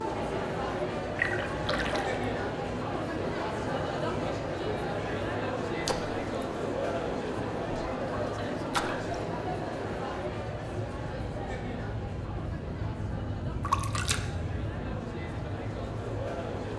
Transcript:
(no speech)